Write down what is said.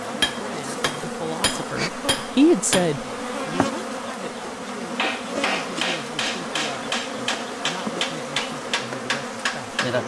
The philosopher, he had said,